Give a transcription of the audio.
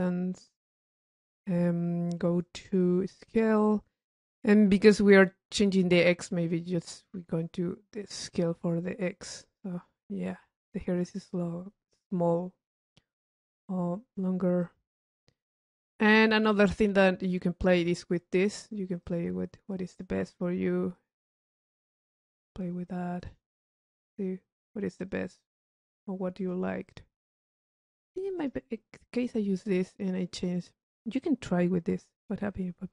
instance, go to scale, and because we are changing the X, maybe just we're going to the scale for the X. So yeah, the hair is small or longer. And another thing that you can play is with this. You can play with what is the best for you. Play with that. See what is the best or what you liked. In my case, I use this and I change. You can try with this. What happened?